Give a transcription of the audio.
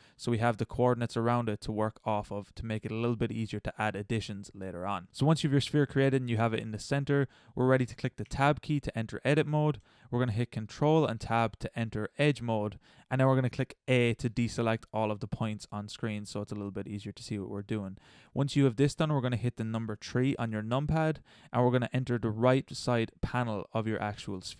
So we have the coordinates around it to work off of to make it a little bit easier to add additions later on. So once you have your sphere created and you have it in the center, we're ready to click the Tab key to enter edit mode. We're going to hit Control and Tab to enter edge mode. And then we're going to click A to deselect all of the points on screen so it's a little bit easier to see what we're doing. Once you have this done, we're going to hit the number 3 on your numpad and we're going to enter the right side panel of your actual sphere.